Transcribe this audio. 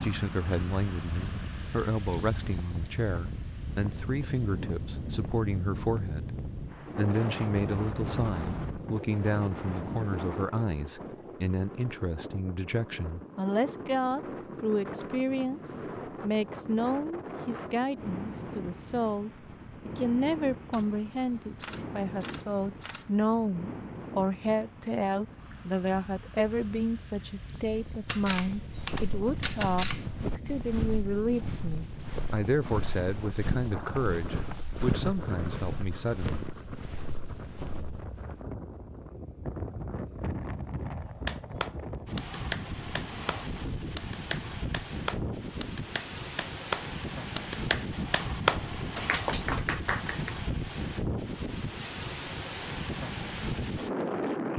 She shook her head languidly, her elbow resting on the chair, and 3 fingertips supporting her forehead. And then she made a little sign, looking down from the corners of her eyes in an interesting dejection. Unless God, through experience, makes known his guidance to the soul, it can never comprehend it by her thought, known, or heard tell that there had ever been such a state as mine. It would have exceedingly relieved me. I therefore said with a kind of courage which sometimes helped me suddenly,